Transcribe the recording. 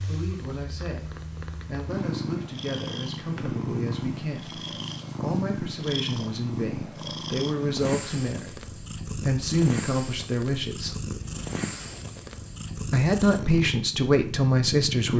Believe what I say, and let us live together as comfortably as we can." All my persuasion was in vain; they were resolved to marry, and soon accomplished their wishes. I had not patience to wait till my sisters were